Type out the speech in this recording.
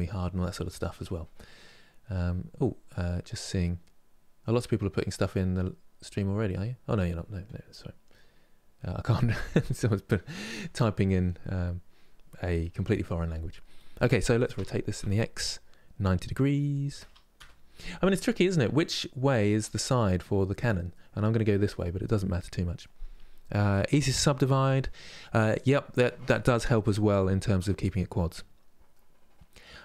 hard and all that sort of stuff as well. Just seeing, lots of people are putting stuff in the stream already, are you? Oh no, you're not. No, sorry. I can't. Someone's typing in a completely foreign language. Okay, so let's rotate this in the X 90 degrees. I mean, it's tricky, isn't it? Which way is the side for the Canon? And I'm going to go this way, but it doesn't matter too much. Easy to subdivide. Yep, that does help as well in terms of keeping it quads.